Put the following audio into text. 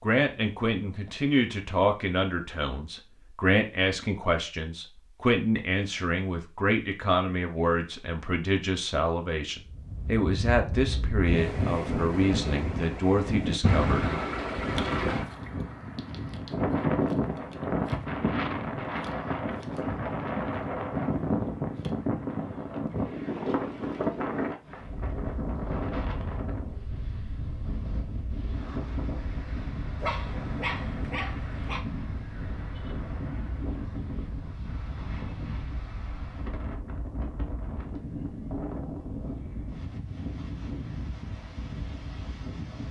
Grant and Quentin continued to talk in undertones, Grant asking questions, Quentin answering with great economy of words and prodigious salivation. It was at this period of her reasoning that Dorothy discovered